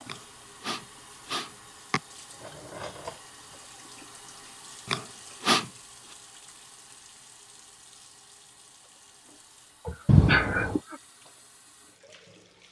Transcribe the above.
(no speech)